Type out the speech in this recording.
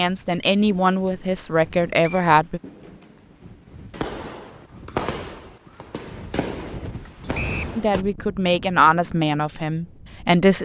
hands than anyone with his record ever had before. That we could make an honest man of him. And this